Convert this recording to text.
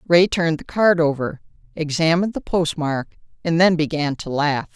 Ray turned the card over, examined the postmark, and then began to laugh.